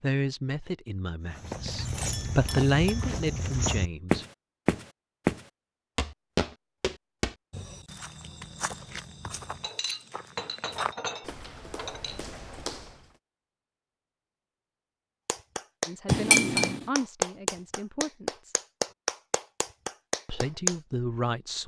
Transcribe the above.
There is method in my madness, but the lane that led from James had been on the side of honesty against importance. Plenty of the right